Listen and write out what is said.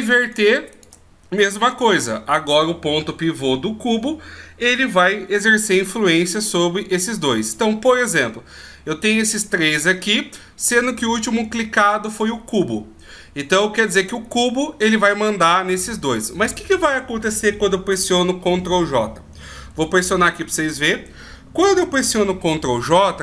Inverter, mesma coisa. Agora o ponto pivô do cubo, ele vai exercer influência sobre esses dois. Então, por exemplo, eu tenho esses 3 aqui, sendo que o último clicado foi o cubo. Então, quer dizer que o cubo ele vai mandar nesses dois. Mas o que vai acontecer quando eu pressiono Ctrl J? Vou pressionar aqui para vocês verem. Quando eu pressiono Ctrl J,